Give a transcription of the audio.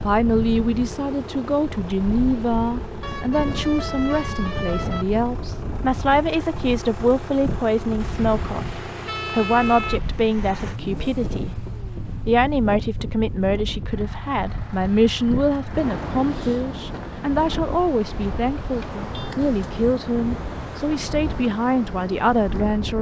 Finally we decided to go to Geneva, and then choose some resting place in the Alps. Maslova is accused of willfully poisoning Smelkoff, her one object being that of cupidity, the only motive to commit murder she could have had. My mission will have been accomplished, and I shall always be thankful for it. Nearly killed him, so he stayed behind while the other adventurers